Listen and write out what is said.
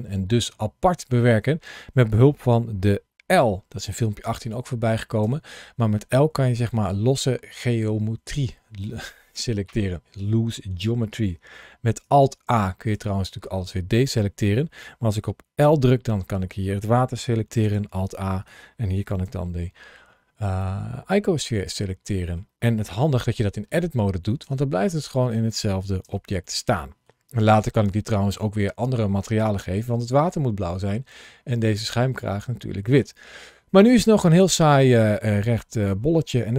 en dus apart bewerken met behulp van de L. Dat is in filmpje 18 ook voorbij gekomen. Maar met L kan je zeg maar losse geometrie selecteren. Loose geometry. Met Alt-A kun je trouwens natuurlijk alles weer deselecteren. Maar als ik op L druk, dan kan ik hier het water selecteren. Alt-A. En hier kan ik dan de icosfeer selecteren. En het handig dat je dat in edit mode doet, want dan blijft het gewoon in hetzelfde object staan. En later kan ik die trouwens ook weer andere materialen geven, want het water moet blauw zijn en deze schuimkraag natuurlijk wit. Maar nu is het nog een heel saai recht bolletje. En